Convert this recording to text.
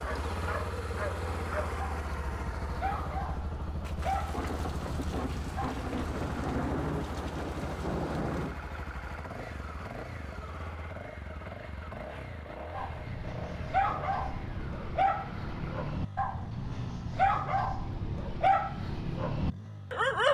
(no speech)